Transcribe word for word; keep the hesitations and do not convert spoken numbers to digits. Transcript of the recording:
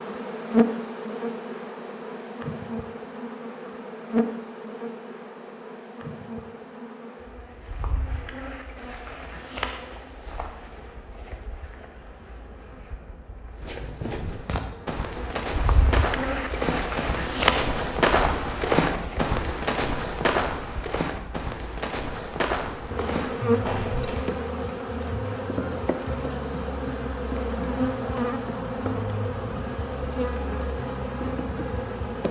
(no speech)